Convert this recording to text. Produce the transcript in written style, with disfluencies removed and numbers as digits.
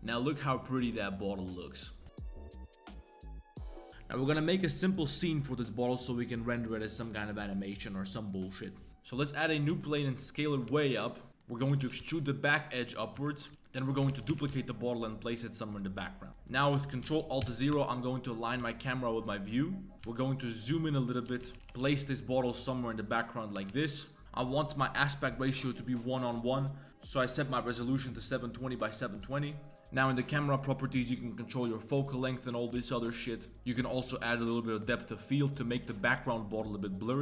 Now look how pretty that bottle looks. Now we're gonna make a simple scene for this bottle so we can render it as some kind of animation or some bullshit. So let's add a new plane and scale it way up. We're going to extrude the back edge upwards. Then we're going to duplicate the bottle and place it somewhere in the background. Now with Ctrl-Alt-0, I'm going to align my camera with my view. We're going to zoom in a little bit, place this bottle somewhere in the background like this. I want my aspect ratio to be 1:1, so I set my resolution to 720 by 720. Now in the camera properties, you can control your focal length and all this other shit. You can also add a little bit of depth of field to make the background bottle a bit blurry.